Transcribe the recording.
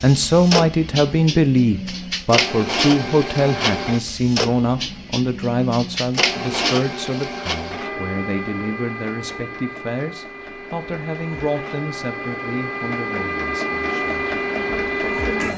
And so might it have been believed, but for 2 hotel hackneys seen drawn up on the drive outside the skirts of the crowd, where they delivered their respective fares, after having brought them separately from the railway station.